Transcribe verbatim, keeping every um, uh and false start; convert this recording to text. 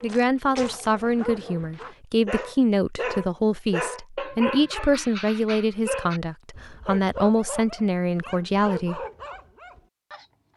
The grandfather's sovereign good humor gave the keynote to the whole feast, and each person regulated his conduct on that almost centenarian cordiality.